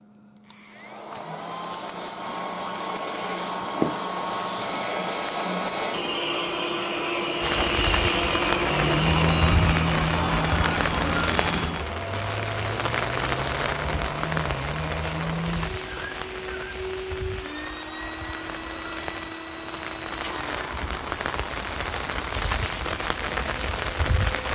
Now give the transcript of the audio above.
(no speech)